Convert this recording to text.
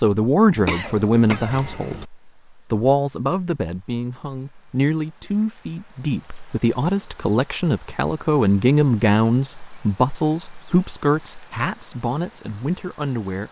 also the wardrobe for the women of the household. The walls above the bed being hung nearly 2 feet deep with the oddest collection of calico and gingham gowns, bustles, hoop skirts, hats, bonnets, and winter underwear